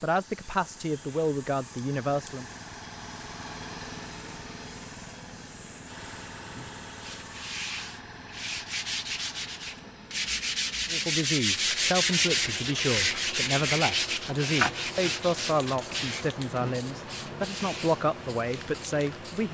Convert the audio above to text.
but as the capacity of the will regards the universal. Awful disease, self-inflicted to be sure, but nevertheless, a disease. Age thrusts our locks and stiffens our limbs. Let us not block up the way, but say, we